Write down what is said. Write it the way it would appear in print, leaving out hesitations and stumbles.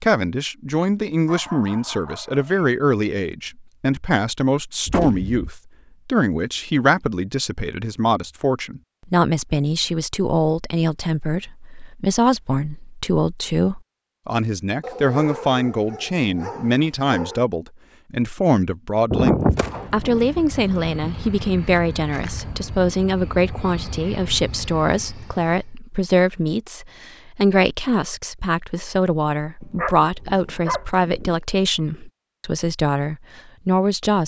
Cavendish joined the English Marine Service at a very early age, and passed a most stormy youth, during which he rapidly dissipated his modest fortune. Not Miss Binny, she was too old and ill-tempered. Miss Osborne, too old too. On his neck there hung a fine gold chain, many times doubled, and formed of broad length. After leaving St. Helena, he became very generous, disposing of a great quantity of ship's stores, claret, preserved meats, and great casks packed with soda water, brought out for his private delectation. This was his daughter, nor was Jos